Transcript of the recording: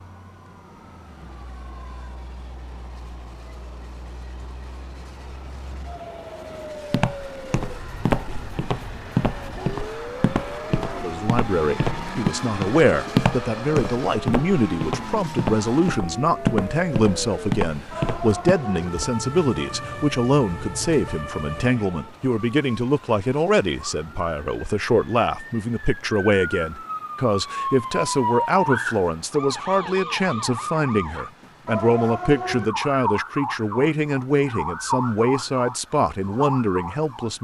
Library. He was not aware that that very delight in immunity which prompted resolutions not to entangle himself again was deadening the sensibilities which alone could save him from entanglement. "You are beginning to look like it already," said Pyro with a short laugh, moving the picture away again. "Because if Tessa were out of Florence, there was hardly a chance of finding her." And Romola pictured the childish creature waiting and waiting at some wayside spot in wondering, helpless